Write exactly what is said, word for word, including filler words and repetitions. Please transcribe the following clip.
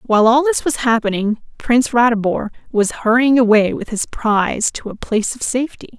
While all this was happening, Prince Ratibor was hurrying away with his prize to a place of safety.